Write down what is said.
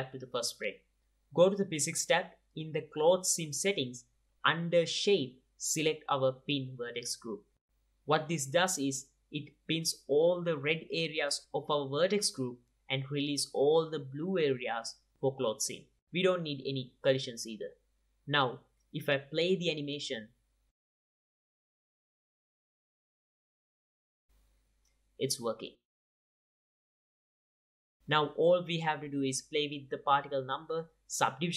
to the first frame. Go to the Physics tab. In the Cloth Sim settings, under Shape, select our Pin Vertex group. What this does is, it pins all the red areas of our vertex group and release all the blue areas for Cloth Sim. We don't need any collisions either. Now, if I play the animation, it's working. Now all we have to do is play with the particle number, subdivision